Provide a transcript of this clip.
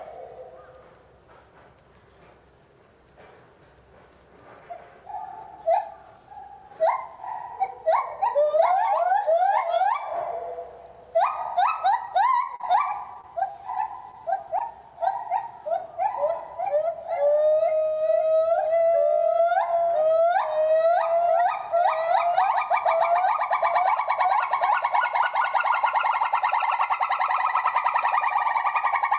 (no speech)